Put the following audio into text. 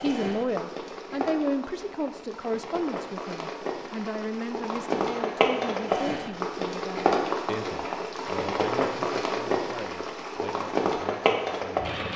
He's a lawyer, and they were in pretty constant correspondence with him. And I remember Mr. Hale told me he thought he would come again. Really? When did he pass away? When was it? How did he pass away?